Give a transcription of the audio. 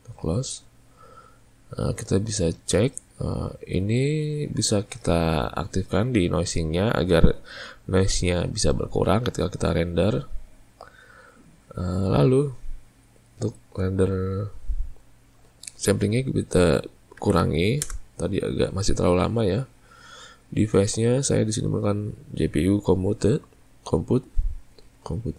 close. Kita bisa cek, ini bisa kita aktifkan di noising-nya agar noise-nya bisa berkurang ketika kita render. Lalu untuk render samplingnya kita kurangi, tadi masih terlalu lama ya. Device-nya saya di sini menggunakan GPU compute